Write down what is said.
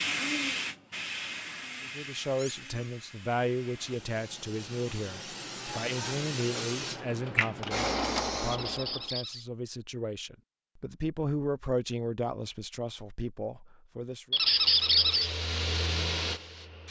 Eager to show his attendants the value which he attached to his new adherent, by entering immediately, as in confidence, upon the circumstances of his situation. But the people who were approaching were doubtless mistrustful people, for this